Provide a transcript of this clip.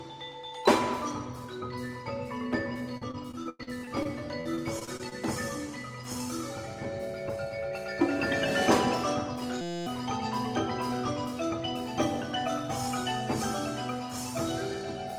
(no speech)